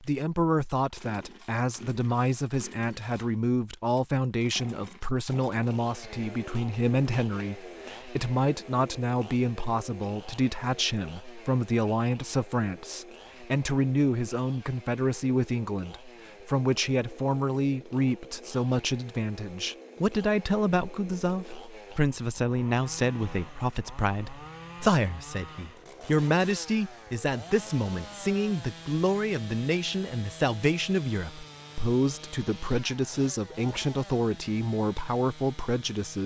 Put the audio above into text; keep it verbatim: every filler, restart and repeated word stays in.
The emperor thought that, as the demise of his aunt had removed all foundation of personal animosity between him and Henry, it might not now be impossible to detach him from the alliance of France, and to renew his own confederacy with England, from which he had formerly reaped so much advantage. "What did I tell about Kutúzov?" Prince Vasíli now said with a prophet's pride. "Sire," said he, "your Majesty is at this moment singing the glory of the nation and the salvation of Europe." Opposed to the prejudices of ancient authority more powerful prejudices